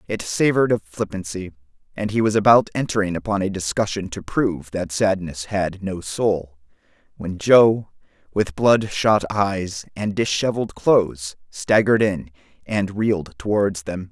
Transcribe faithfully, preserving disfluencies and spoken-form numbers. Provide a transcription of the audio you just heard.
It savored of flippancy, and he was about entering upon a discussion to prove that sadness had no soul, when Joe, with bloodshot eyes and disheveled clothes, staggered in and reeled towards them.